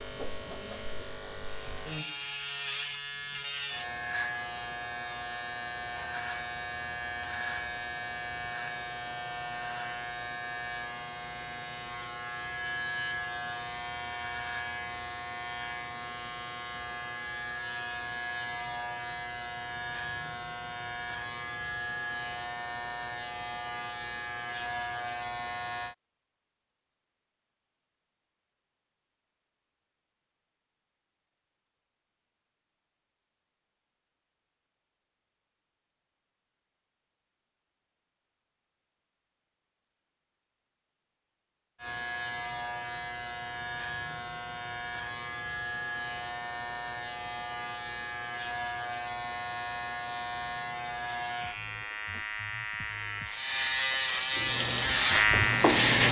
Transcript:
(no speech)